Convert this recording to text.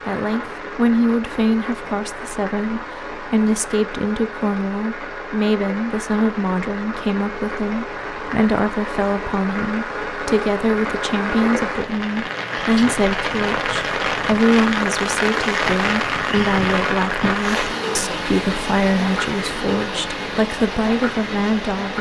At length, when he would fain have crossed the Severn, and escaped into Cornwall, Mabon, the son of Modron, came up with him, and Arthur fell upon him, together with the champions of Brittany. Then he said to each, "Everyone has received his doom, and thou wilt lack nothing. Be the fire in which it was forged, like the bite of a mad dog